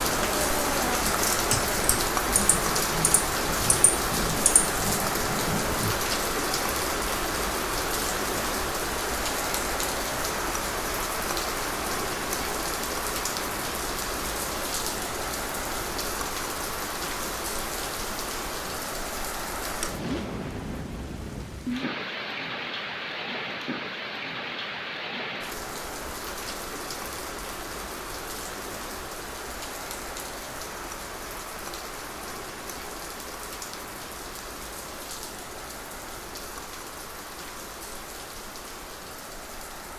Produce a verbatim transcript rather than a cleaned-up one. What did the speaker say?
(no speech)